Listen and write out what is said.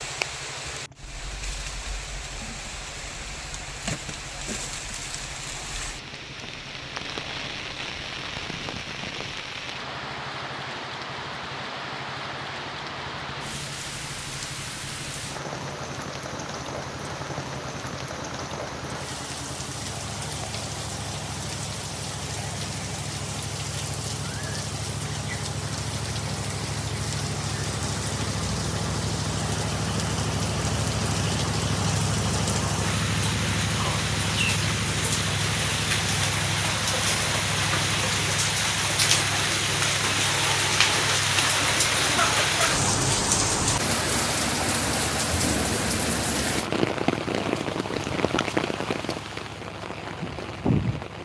(no speech)